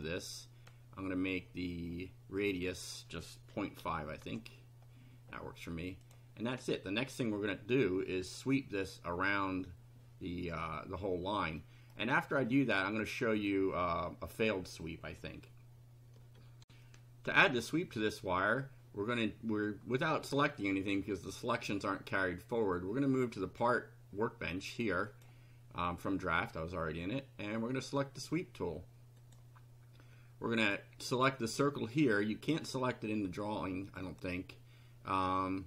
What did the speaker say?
this. I'm going to make the radius just 0.5, I think. That works for me. And that's it. The next thing we're going to do is sweep this around the whole line. And after I do that, I'm going to show you a failed sweep, I think. To add the sweep to this wire, we're without selecting anything because the selections aren't carried forward, we're going to move to the part workbench here from draft. I was already in it, and we're going to select the sweep tool. We're going to select the circle here. You can't select it in the drawing, I don't think.